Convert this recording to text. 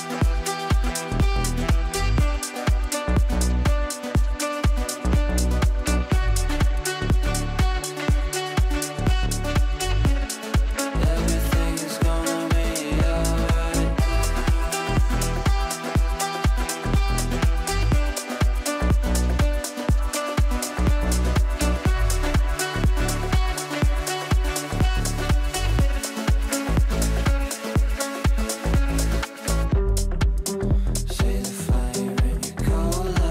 (no speech)